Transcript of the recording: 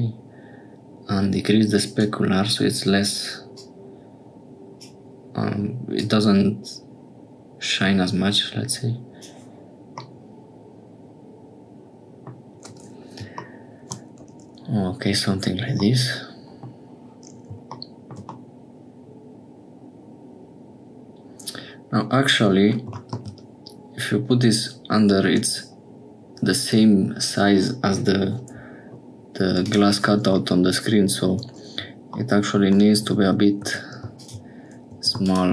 and decrease the specular so it's less, it doesn't shine as much, let's say. Okay, something like this. Now actually, if you put this under, it's the same size as the glass cutout on the screen, so it actually needs to be a bit smaller.